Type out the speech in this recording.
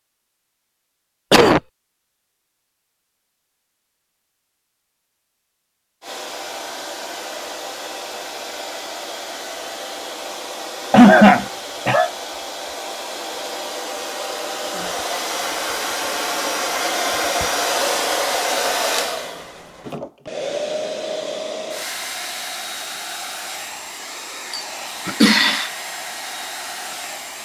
(no speech)